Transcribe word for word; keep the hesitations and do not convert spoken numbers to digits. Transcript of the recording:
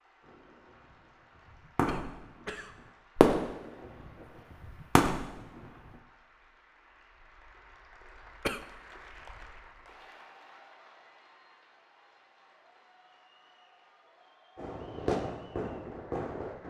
(no speech)